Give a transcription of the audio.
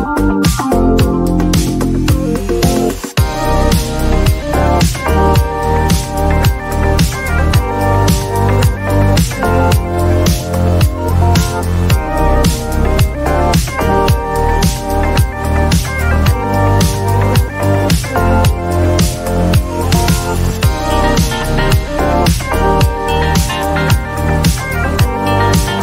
(no speech)